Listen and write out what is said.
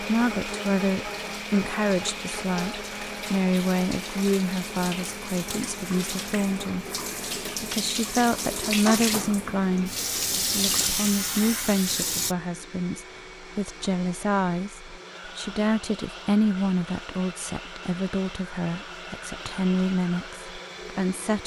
Margaret, however, encouraged the slight, merry way of viewing her father's acquaintance with Mr. Thornton, because she felt that her mother was inclined to look upon this new friendship of her husband's with jealous eyes. She doubted if any one of that old set ever thought of her except Henry Lennox, and such